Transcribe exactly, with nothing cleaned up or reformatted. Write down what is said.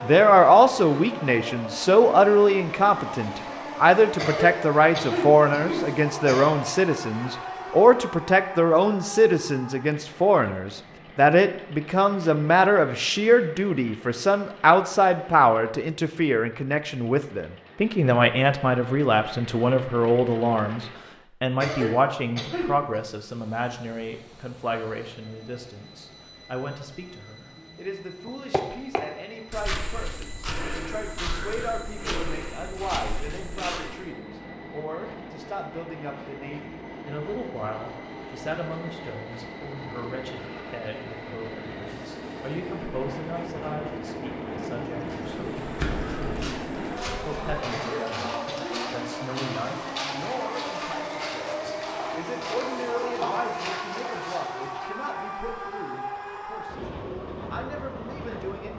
There are also weak nations so utterly incompetent either to protect the rights of foreigners against their own citizens, or to protect their own citizens against foreigners, that it becomes a matter of sheer duty for some outside power to interfere in connection with them. Thinking that my aunt might have relapsed into one of her old alarms, and might be watching the progress of some imaginary conflagration in the distance, I went to speak to her. It is the foolish peace at any price purpose to try to persuade our people to make unwise and improper treaties, or to stop building up the navy. In a little while she sat among the stones, holding her wretched head with both her hands. "Are you composed enough," said I, "to speak of the subject you so eagerly propose?" "Oh, heavens, yes! That snowy night?" "Nor, in practice less, is it ordinarily advisable to make a bluff which cannot be put through in person. I never believe in doing it